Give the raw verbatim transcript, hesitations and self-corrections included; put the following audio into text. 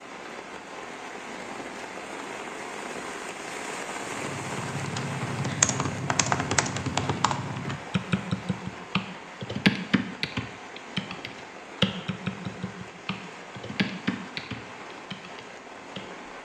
(no speech)